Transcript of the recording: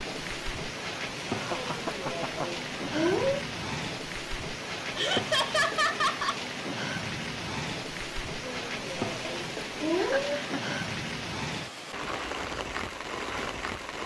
(no speech)